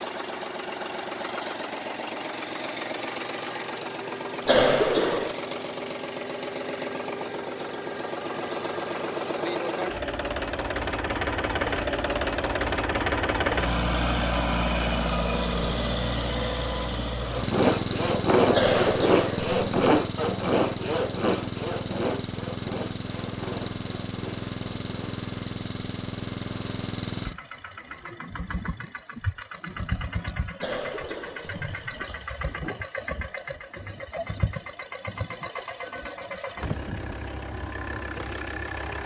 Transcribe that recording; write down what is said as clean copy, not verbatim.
(no speech)